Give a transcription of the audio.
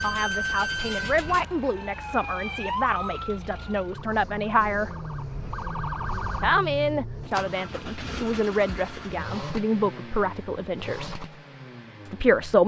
I'll have this house painted red, white, and blue next summer and see if that'll make his Dutch nose turn up any higher. Come in, shouted Anthony, who was in a red dressing gown, reading a book of piratical adventures. The purest soul